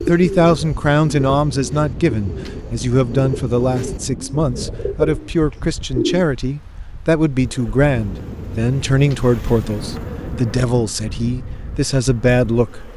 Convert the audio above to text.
30,000 crowns in alms is not given, as you have done for the last 6 months, out of pure Christian charity. That would be too grand. Then, turning toward Porthos, "The devil," said he, "this has a bad look.